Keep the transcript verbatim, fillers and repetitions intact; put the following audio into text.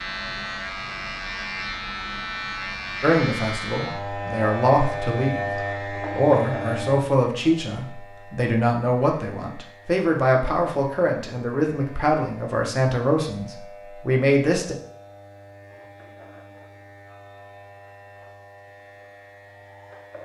During the festival, they are loth to leave, or are so full of chicha, they do not know what they want. Favored by a powerful current and the rhythmic paddling of our Santa Rosans, we made this day.